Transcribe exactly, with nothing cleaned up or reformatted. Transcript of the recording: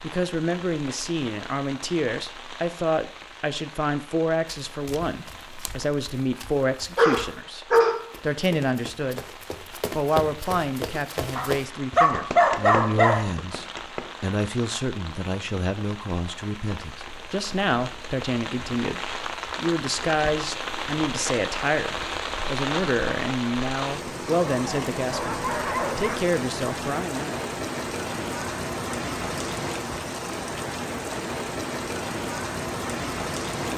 because remembering the scene in Armentières, I thought I should find four axes for one, as I was to meet four executioners. D'Artagnan understood, but while replying, the captain had raised three fingers. I am in your hands, and I feel certain that I shall have no cause to repent it. Just now, D'Artagnan continued, you were disguised, I need to say attired, as a murderer, and now... Well then, said the Gascon, take care of yourself, for I am...